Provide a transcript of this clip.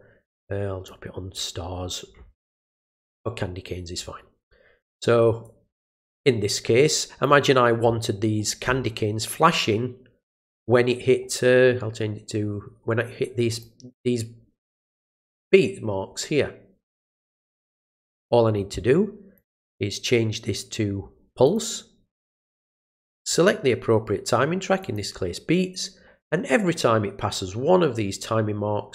I'll drop it on stars. Or candy canes is fine. So in this case, imagine I wanted these candy canes flashing when it hit, I'll change it to when I hit these beat marks here. All I need to do is change this to pulse, select the appropriate timing track, in this case beats, and every time it passes one of these timing marks,